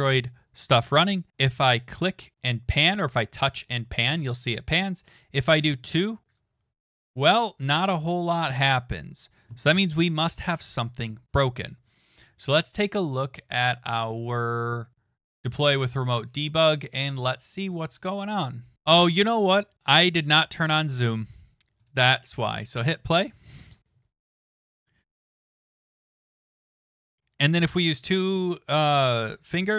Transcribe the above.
Android stuff running. If I click and pan, or if I touch and pan, you'll see it pans. If I do 2, well, not a whole lot happens. So that means we must have something broken. So let's take a look at our deploy with remote debug and let's see what's going on. Oh, you know what? I did not turn on Zoom. That's why. So hit play. And then if we use 2 fingers,